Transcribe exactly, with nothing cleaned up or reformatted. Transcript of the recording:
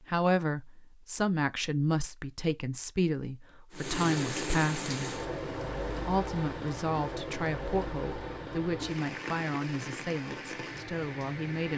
However, some action must be taken speedily, for time was passing. Altamont resolved to try a porthole through which he might fire on his assailants, stove while he made